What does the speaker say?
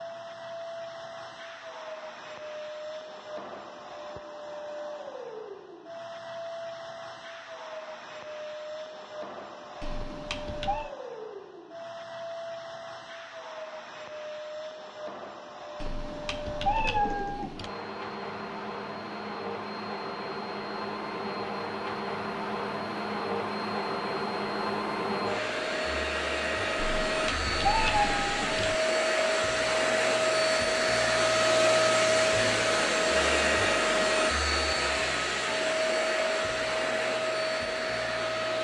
(no speech)